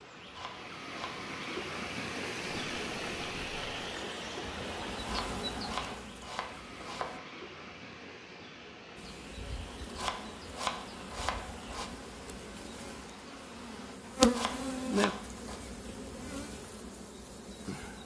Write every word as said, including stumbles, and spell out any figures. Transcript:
Now,